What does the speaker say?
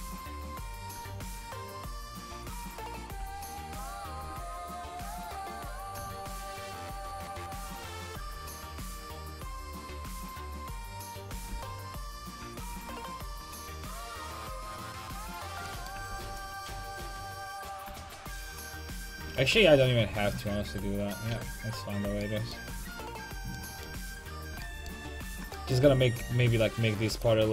Actually, I don't even have to honestly do that. Yeah, that's fine the way it is. Just gonna make this part a little